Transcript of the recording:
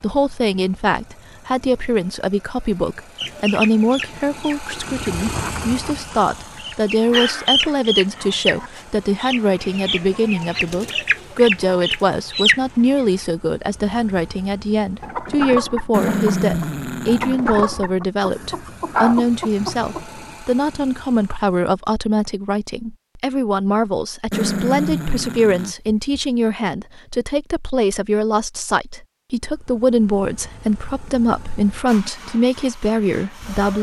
The whole thing, in fact, had the appearance of a copybook, and on a more careful scrutiny, Eustace thought that there was ample evidence to show that the handwriting at the beginning of the book, good though it was not nearly so good as the handwriting at the end. 2 years before his death, Adrian Bolsover developed, unknown to himself, the not uncommon power of automatic writing. Everyone marvels at your splendid perseverance in teaching your hand to take the place of your lost sight. He took the wooden boards and propped them up in front to make his barrier doubly